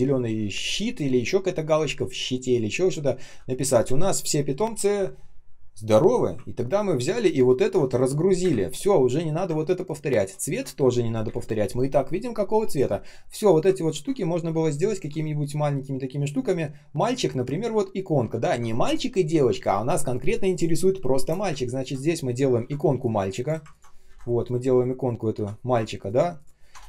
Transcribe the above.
зеленый щит или еще какая-то галочка в щите или еще что-то написать. У нас все питомцы здоровы. И тогда мы взяли и вот это вот разгрузили. Все, уже не надо вот это повторять. Цвет тоже не надо повторять. Мы и так видим, какого цвета. Все, вот эти вот штуки можно было сделать какими-нибудь маленькими такими штуками. Мальчик, например, вот иконка. Да, не мальчик и девочка, а нас конкретно интересует просто мальчик. Значит, здесь мы делаем иконку мальчика. Вот, мы делаем иконку эту мальчика, да.